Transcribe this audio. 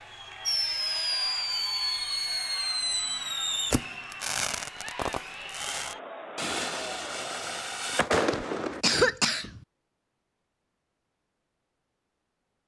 (no speech)